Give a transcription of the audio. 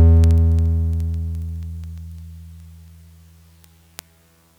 (no speech)